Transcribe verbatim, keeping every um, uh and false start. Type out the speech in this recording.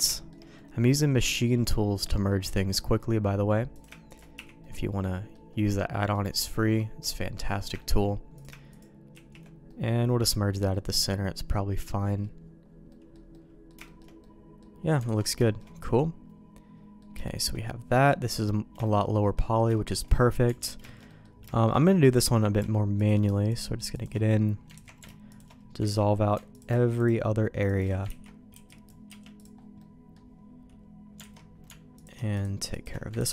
parts. I'm using machine tools to merge things quickly, by the way. If you want to use the add-on, it's free. It's a fantastic tool. And we'll just merge that at the center. It's probably fine. Yeah, it looks good. Cool. Okay, so we have that. This is a lot lower poly, which is perfect. Um, I'm going to do this one a bit more manually, so we're just going to get in, dissolve out every other area, and take care of this